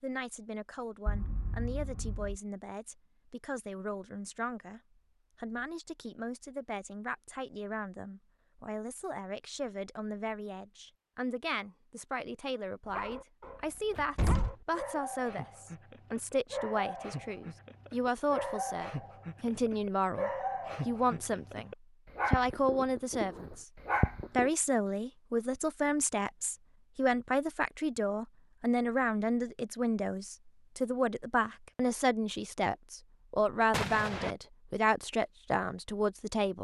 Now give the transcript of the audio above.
The night had been a cold one, and the other 2 boys in the bed, because they were older and stronger, had managed to keep most of the bedding wrapped tightly around them, while little Eric shivered on the very edge. And again, the sprightly tailor replied, "I see that, but I'll sew this," and stitched away at his trews. "You are thoughtful, sir," continued Moral. "You want something. Shall I call one of the servants?" Very slowly, with little firm steps, he went by the factory door and then around under its windows, to the wood at the back. On a sudden she stepped, or rather bounded, with outstretched arms towards the table.